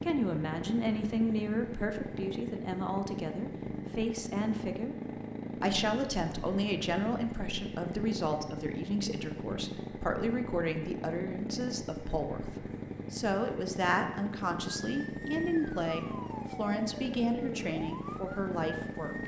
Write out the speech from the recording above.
Can you imagine anything nearer perfect beauty than Emma altogether, face and figure? I shall attempt only a general impression of the result of their evening's intercourse, partly recording the utterances of Polwarth. So it was that, unconsciously and in play, Florence began her training for her life work.